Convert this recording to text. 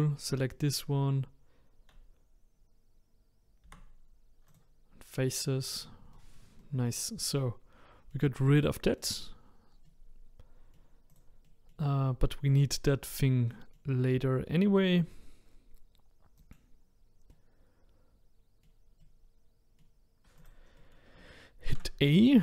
select this one, faces. Nice. So we got rid of that, but we need that thing later anyway. Hit A.